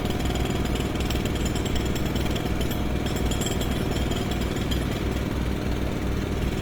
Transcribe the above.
(no speech)